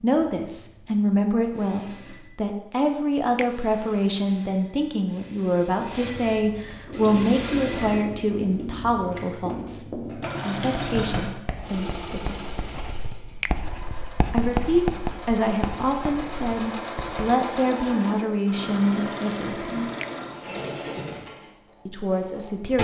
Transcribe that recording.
Know this, and remember it well, that every other preparation than thinking what you are about to say will make you acquire 2 intolerable faults: affectation and stiffness. I repeat, as I have often said, let there be moderation in everything. Towards a superior